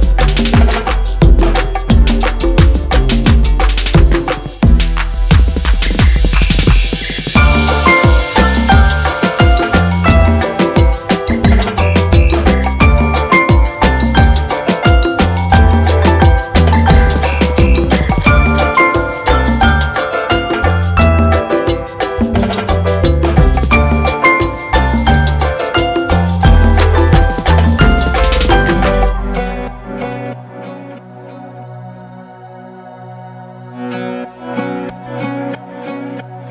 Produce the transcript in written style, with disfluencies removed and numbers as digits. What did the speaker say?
(no speech)